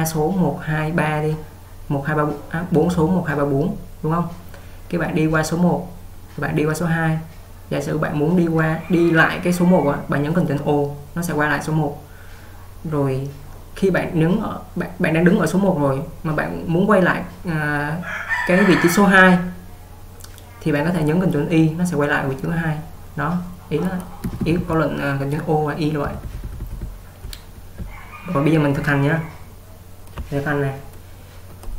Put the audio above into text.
số 123 đi, 4 số 1234 đúng không? Các bạn đi qua số 1, các bạn đi qua số 2. Giả sử bạn muốn đi lại cái số 1 á, bạn nhấn Ctrl O, nó sẽ qua lại số 1. Rồi khi bạn đang đứng ở số 1 rồi mà bạn muốn quay lại cái vị trí số 2 thì bạn có thể nhấn Ctrl Y, nó sẽ quay lại vị trí số 2. Đó, ý có lệnh Ctrl O và Y là vậy. Rồi bây giờ mình thực hành nhá. Thực hành này.